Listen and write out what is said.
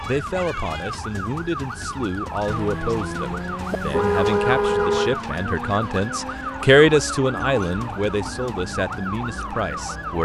They fell upon us and wounded and slew all who opposed them. Then, having captured the ship and her contents, carried us to an island where they sold us at the meanest price.